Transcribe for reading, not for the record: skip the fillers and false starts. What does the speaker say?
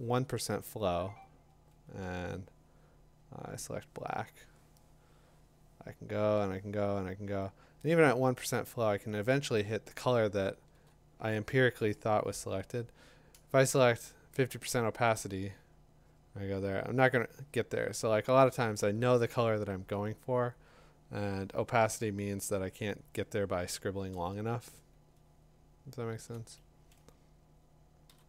1% flow, and I select black. I can go and I can go and I can go. And even at 1% flow, I can eventually hit the color that I empirically thought was selected. If I select 50% opacity, I go there. I'm not going to get there. So like a lot of times I know the color that I'm going for, and opacity means that I can't get there by scribbling long enough. Does that make sense?